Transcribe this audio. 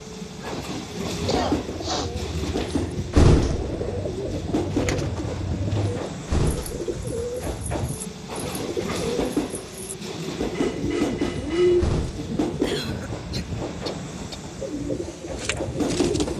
(no speech)